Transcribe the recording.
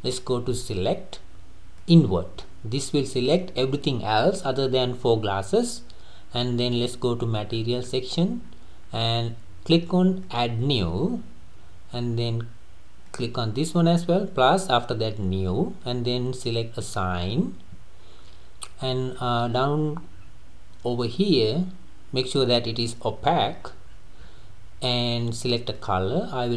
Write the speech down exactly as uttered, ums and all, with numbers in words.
let's go to select, invert. This will select everything else other than four glasses. And then let's go to material section and click on add new, and then click on this one as well, plus after that new, and then select assign. And uh, down over here make sure that it is opaque and select a color. I will